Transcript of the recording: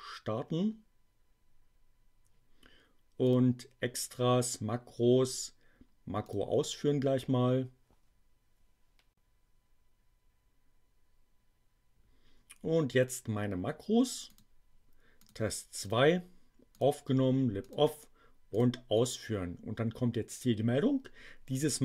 starten. Und Extras, Makros, Makro ausführen gleich mal. Und jetzt meine Makros. Test 2, aufgenommen, liboff und ausführen. Und dann kommt jetzt hier die Meldung. Dieses